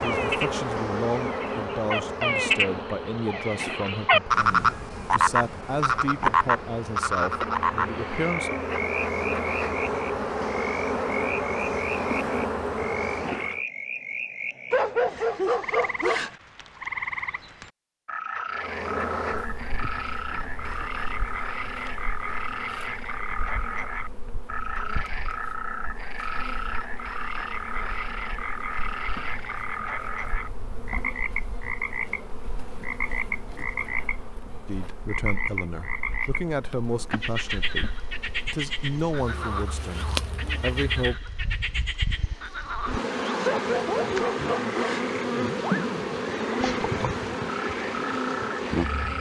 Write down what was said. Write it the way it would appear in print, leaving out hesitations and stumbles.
His reflections were long indulged undisturbed by any address from her companion, who sat as deep in thought as herself, and the appearance returned Eleanor, looking at her most compassionately. It is no one from Woodstone. Every hope...